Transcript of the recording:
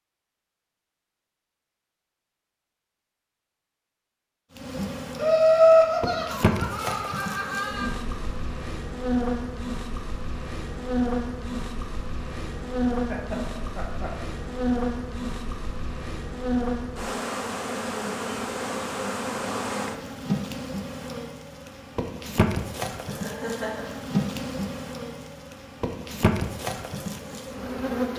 (no speech)